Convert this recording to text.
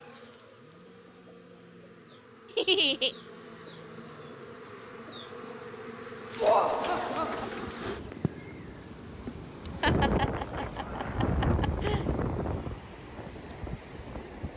(no speech)